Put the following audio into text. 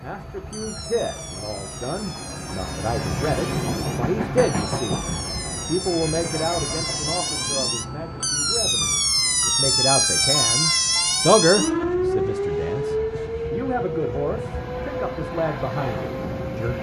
Astrocube's dead when all's done. Not that I regret it. Why, he's dead, you see. People will make it out against an officer of His Majesty's revenue. Just make it out they can. Dogger, said Mr. Dance, you have a good horse. Pick up this lad behind you. Jerk